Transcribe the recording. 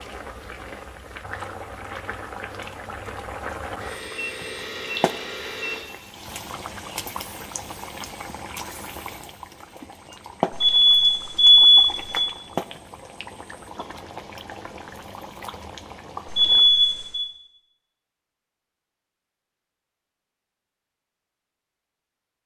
(no speech)